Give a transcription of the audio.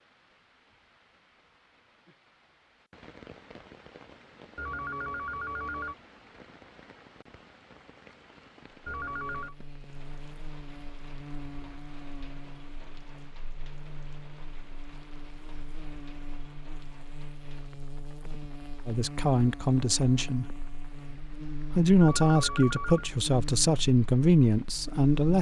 This kind condescension. I do not ask you to put yourself to such inconvenience, and unless